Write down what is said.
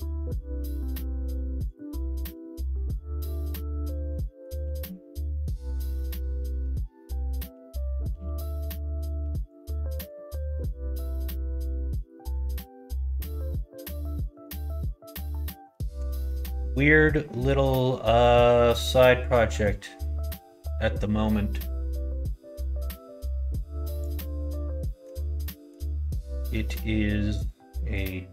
Weird little side project at the moment. It is a